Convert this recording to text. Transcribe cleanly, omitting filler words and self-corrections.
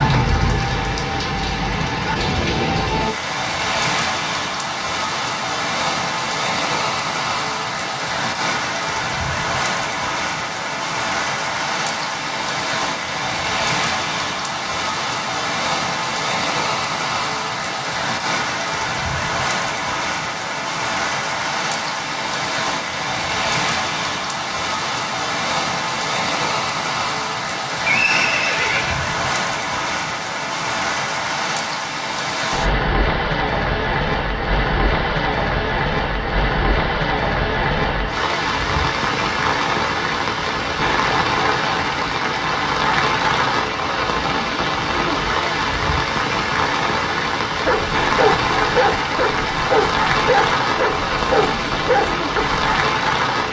(no speech)